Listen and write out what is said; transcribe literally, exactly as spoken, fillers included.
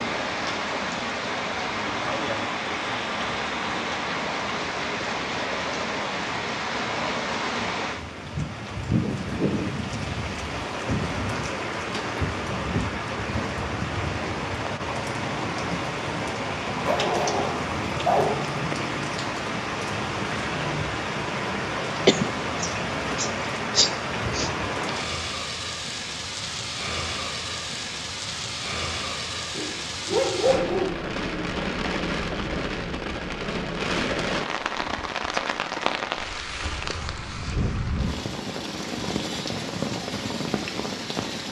(no speech)